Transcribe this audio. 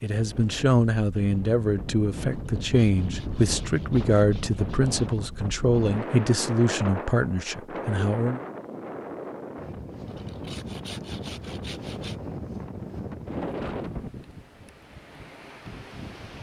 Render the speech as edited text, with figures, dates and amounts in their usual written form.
It has been shown how they endeavored to effect the change with strict regard to the principles controlling a dissolution of partnership, and how